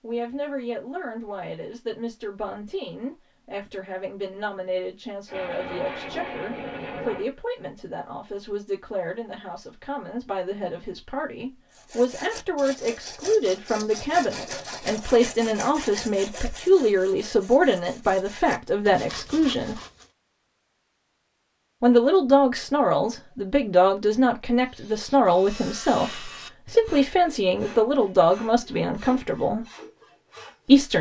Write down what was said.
We have never yet learned why it is that Mr. Bonteen, after having been nominated Chancellor of the Exchequer, for the appointment to that office was declared in the House of Commons by the head of his party, was afterwards excluded from the cabinet, and placed in an office made peculiarly subordinate by the fact of that exclusion. When the little dog snarls, the big dog does not connect the snarl with himself, simply fancying that the little dog must be uncomfortable. Eastern